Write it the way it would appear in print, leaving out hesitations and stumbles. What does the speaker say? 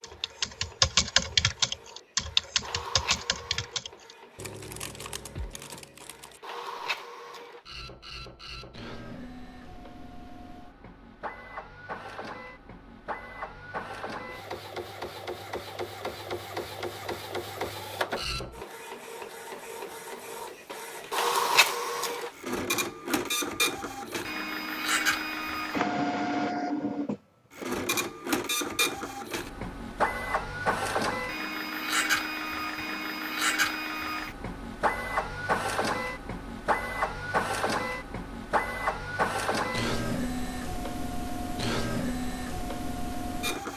(no speech)